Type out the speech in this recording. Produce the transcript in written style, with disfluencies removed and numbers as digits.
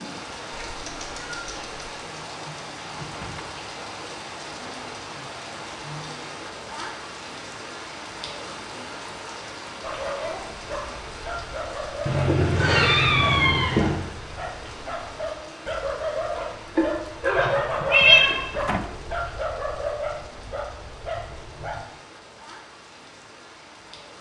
(no speech)